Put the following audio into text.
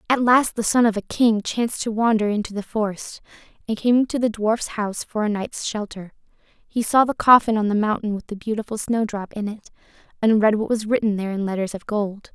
At last the son of a king chanced to wander into the forest, and came to the dwarf's house for a night's shelter. He saw the coffin on the mountain with the beautiful snowdrop in it, and read what was written there in letters of gold.